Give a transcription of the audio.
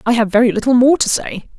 I have very little more to say.